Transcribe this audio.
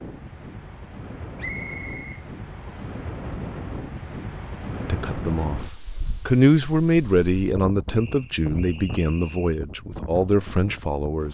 to cut them off. Canoes were made ready, and on the 10th of June they began the voyage, with all their French followers,